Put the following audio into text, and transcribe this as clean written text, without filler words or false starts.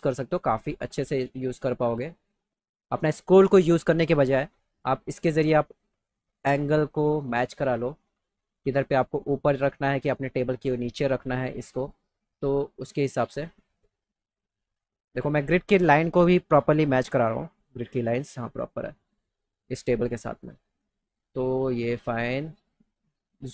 कर सकते हो, काफ़ी अच्छे से यूज़ कर पाओगे। अपना स्क्रॉल को यूज़ करने के बजाय आप इसके ज़रिए आप एंगल को मैच करा लो, किधर पे आपको ऊपर रखना है कि अपने टेबल के नीचे रखना है इसको, तो उसके हिसाब से देखो मैं ग्रिड की लाइन को भी प्रॉपरली मैच करा रहा हूँ। ग्रिड की लाइंस हाँ प्रॉपर है इस टेबल के साथ में, तो ये फाइन।